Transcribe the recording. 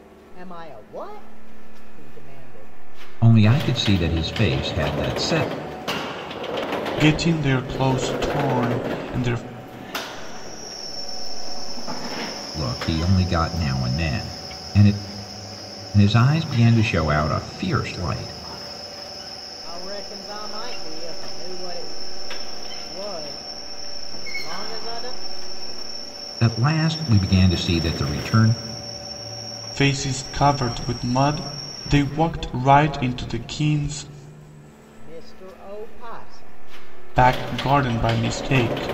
Am I a what? He demanded. Only I could see that his face had that set. Getting their clothes torn and their... Look, he only got now and then, and his eyes began to show out a fierce light. I reckons I might be if I knew what it was. As long as I don't... At last, we began to see that the return... Faces covered with mud, they walked right into the Keen's back garden by mistake.